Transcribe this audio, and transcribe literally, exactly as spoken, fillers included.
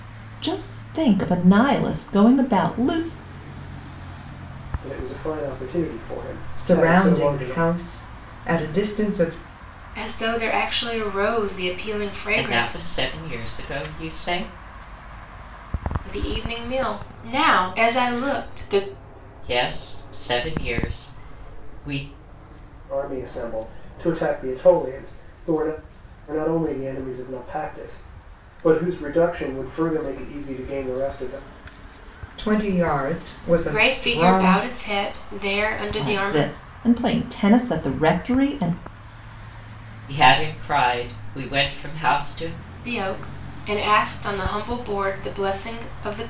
Just think of a nihilist going about loose. And it was a fine opportunity for him. Surrounding the house at a distance of... As though there actually arose the appealing fragrance. And that was seven years ago, you say? The evening meal. Now, as I looked, the... Yes, seven years. We... Army assembled to attack the Aetolians, who were not, were not only the enemies of Naupactus, but whose reduction would further make it easy to gain the rest of them. Twenty yards was a great figure bowed its head there under like the arm. This, and playing tennis at the rectory, and... We hadn't cried. We went from house to... the oak, and asked on the humble board the blessing of the